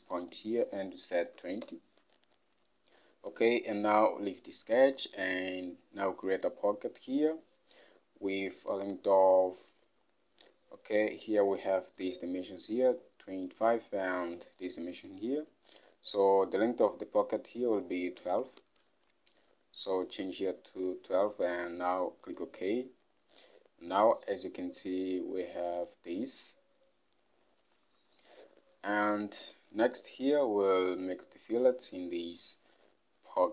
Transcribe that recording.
point here and set 20. Okay, and now leave the sketch and now create a pocket here with a length of, okay, here we have these dimensions here, 25, and this dimension here. So the length of the pocket here will be 12. So change here to 12 and now click OK. Now as you can see we have this. And next here we'll make the fillets in these